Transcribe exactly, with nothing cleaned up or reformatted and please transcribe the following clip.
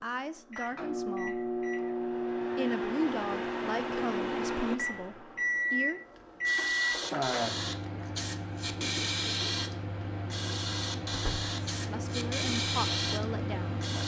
Eyes dark and small. In a blue dog, light color is permissible. Ear? Uh. Muscular and top well let down.